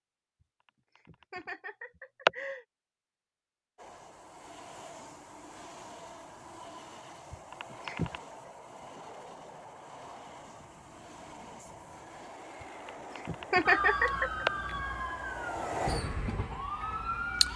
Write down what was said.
(no speech)